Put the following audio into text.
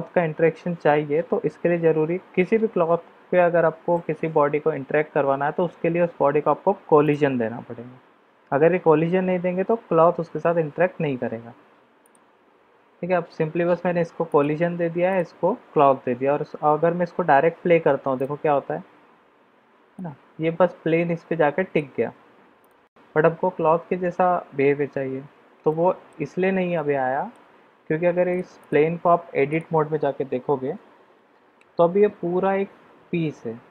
का इंटरेक्शन चाहिए तो इसके लिए ज़रूरी किसी भी क्लॉथ पे अगर आपको किसी बॉडी को इंटरेक्ट करवाना है तो उसके लिए उस बॉडी को आपको कोलिजन देना पड़ेगा। अगर ये कोलिजन नहीं देंगे तो क्लॉथ उसके साथ इंटरेक्ट नहीं करेगा। ठीक है, अब सिंपली बस मैंने इसको कोलिजन दे दिया है, इसको क्लॉथ दे दिया, और अगर मैं इसको डायरेक्ट प्ले करता हूँ देखो क्या होता है ना, ये बस प्लेन इस पर जाकर टिक गया। बट हमको क्लॉथ के जैसा बिहेवियर चाहिए तो वो इसलिए नहीं अभी आया क्योंकि अगर इस प्लेन को आप एडिट मोड में जाके देखोगे तो अभी ये पूरा एक पीस है,